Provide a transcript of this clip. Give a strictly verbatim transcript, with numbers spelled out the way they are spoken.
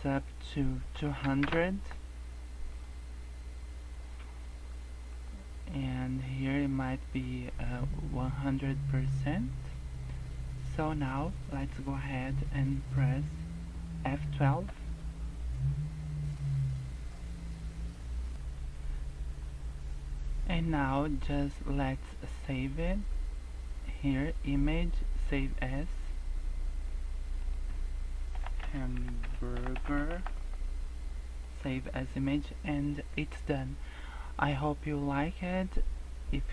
step to two hundred, and here it might be uh, one hundred percent. So now let's go ahead and press F twelve. And now just let's save it. Here, image, save as hamburger, save as image, and it's done. I hope you like it. If